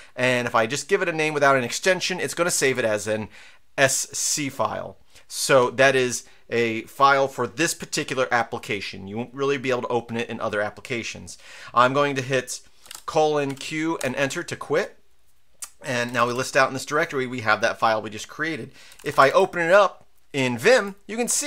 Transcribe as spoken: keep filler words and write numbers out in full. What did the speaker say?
And if I just give it a name without an extension, it's going to save it as an S C file. So that is a file for this particular application. You won't really be able to open it in other applications. I'm going to hit colon Q and enter to quit. And now we list out in this directory, we have that file we just created. If I open it up in Vim, you can see